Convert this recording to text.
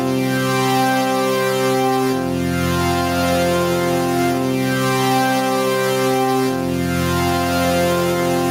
(no speech)